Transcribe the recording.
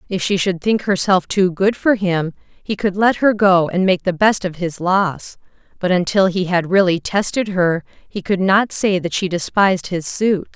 If she should think herself too good for him, he could let her go and make the best of his loss. But until he had really tested her, he could not say that she despised his suit.